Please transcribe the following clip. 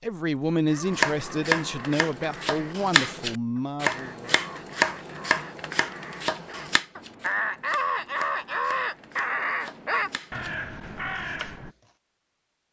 Every woman is interested and should know about the wonderful Marvel.